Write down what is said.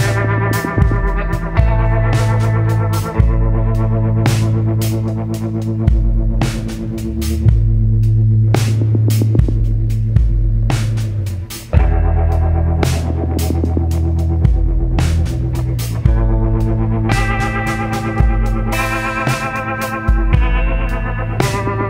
(no speech)